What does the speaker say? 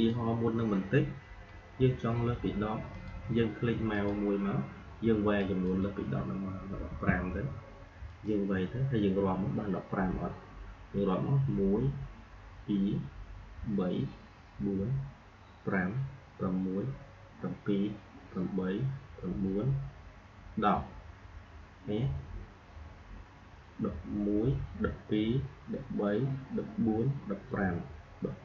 hormone năng mình tích dương trong lớp bị đó dương click mèo mùi máu dương về dùm luôn lớp bị đó mà pram đấy dương về thế thì dương ròm bằng đọc pram ở dương ròm muối ý 7 4 pram pram muối pram pi pram 7 pram 4 đọc nhé đập muối đập pi đập 7 đập 4 đập pram